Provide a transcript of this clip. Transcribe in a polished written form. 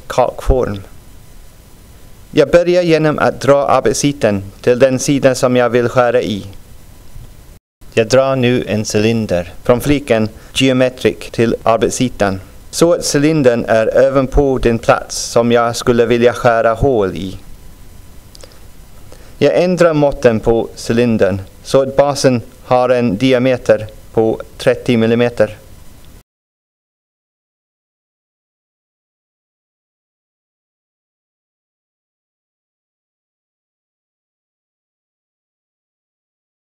kalkform. Jag börjar genom att dra abscitten till den sidan som jag vill skära i. Jag drar nu en cylinder från fliken Geometric till abscitten, så att cylindern är även på den plats som jag skulle vilja skära hål i. Jag ändrar måtten på cylindern så att basen har en diameter på 30 mm.